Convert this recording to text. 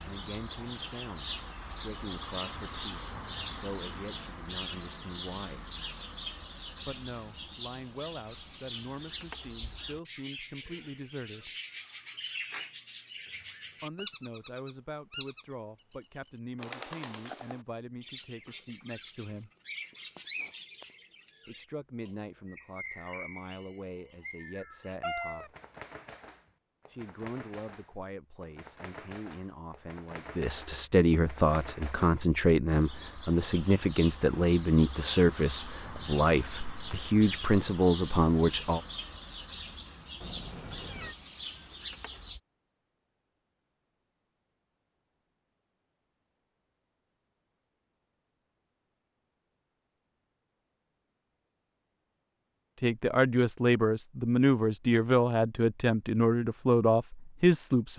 and again came the sound, striking across her teeth, though as yet she did not understand why. But no, lying well out, that enormous machine still seemed completely deserted. On this note, I was about to withdraw, but Captain Nemo detained me and invited me to take a seat next to him. It struck midnight from the clock tower a mile away as they yet sat and talked. She had grown to love the quiet place and came in often like this to steady her thoughts and concentrate them on the significance that lay beneath the surface of life, the huge principles upon which all take the arduous labors the maneuvers d'Urville had to attempt in order to float off his sloop